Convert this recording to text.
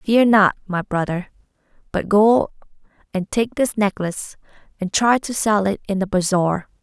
Fear not, my brother, but go and take this necklace and try to sell it in the bazaar,